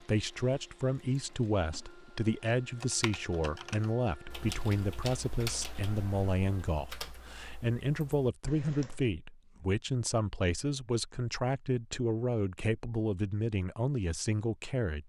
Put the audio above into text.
They stretched from east to west to the edge of the seashore and left between the precipice and the Malayan Gulf, an interval of 300 feet, which in some places was contracted to a road capable of admitting only a single carriage.